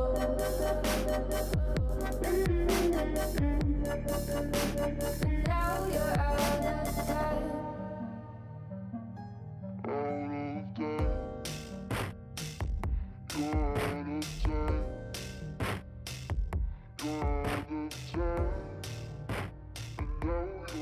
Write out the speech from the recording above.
Now you're out of time.